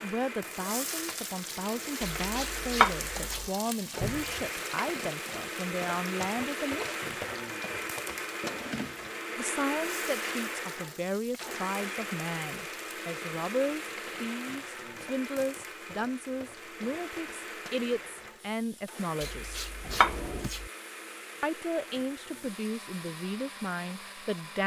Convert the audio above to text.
where the thousands upon thousands of bad sailors that swarm in every ship hide themselves when they are on land is a mystery. The science that treats of the various tribes of man, as robbers, thieves, swindlers, dunces, lunatics, idiots, and ethnologists. The writer aims to produce in the reader's mind the